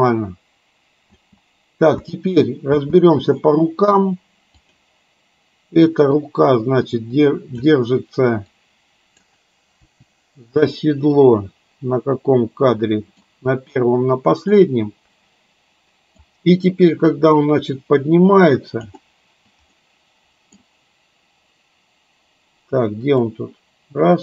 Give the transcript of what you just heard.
Нормально. Так, теперь разберемся по рукам. Эта рука, значит, держится за седло. На каком кадре? На первом, на последнем. И теперь, когда он, значит, поднимается. Так, где он тут? Раз.